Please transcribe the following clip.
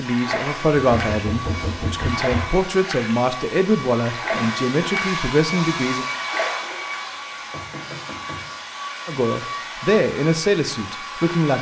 leaves of a photograph album, which contain portraits of Master Edward Waller in geometrically progressing degrees of Agoro, there in a sailor suit, looking like